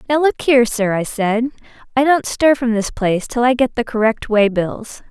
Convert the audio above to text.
"Now look here, sir," I said. "I don't stir from this place till I get the correct way bills."